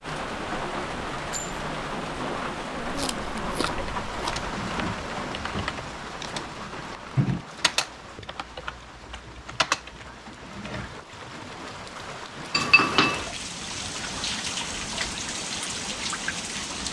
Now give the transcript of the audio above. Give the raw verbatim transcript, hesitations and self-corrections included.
(no speech)